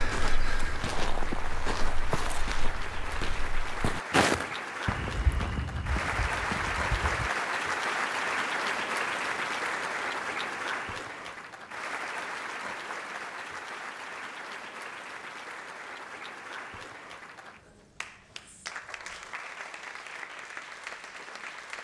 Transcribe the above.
(no speech)